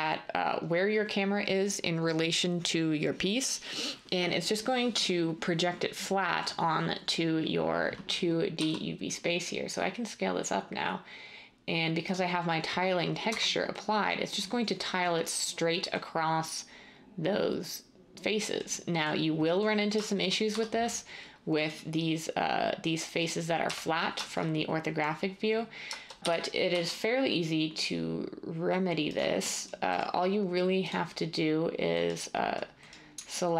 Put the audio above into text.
at where your camera is in relation to your piece, and it's just going to project it flat onto your 2D UV space here. So I can scale this up now, and because I have my tiling texture applied, it's just going to tile it straight across those faces. Now you will run into some issues with this, with these faces that are flat from the orthographic view, but it is fairly easy to remedy this. All you really have to do is select